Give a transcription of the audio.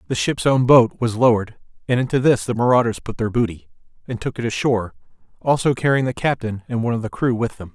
The ship's own boat was lowered, and into this the marauders put their booty, and took it ashore, also carrying the captain and one of the crew with them.